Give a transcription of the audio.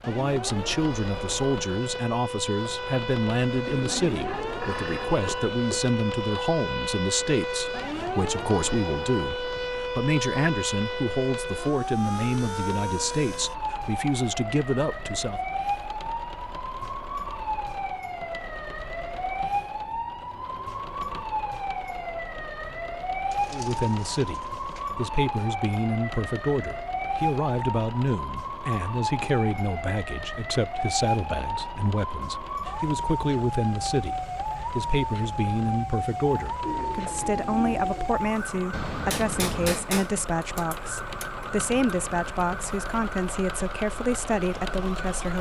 The wives and children of the soldiers and officers have been landed in the city with the request that we send them to their homes in the States, which of course we will do. But Major Anderson, who holds the fort in the name of the United States, refuses to give it up to South. Within the city, his papers being in perfect order. He arrived about noon, and as he carried no baggage except his saddlebags and weapons, he was quickly within the city, his papers being in perfect order. Consisted only of a portmanteau, a dressing case, and a dispatch box. The same dispatch box whose contents he had so carefully studied at the Winchester Hotel.